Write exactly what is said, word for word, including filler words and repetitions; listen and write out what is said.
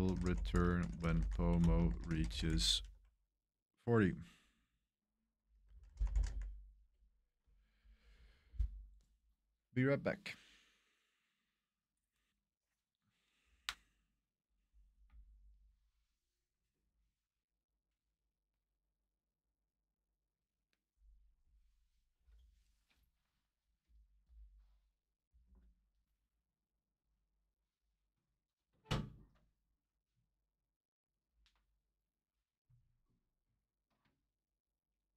will return when Pomo reaches forty. Be right back.